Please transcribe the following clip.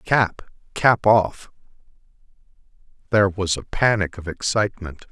Cap off. There was a panic of excitement.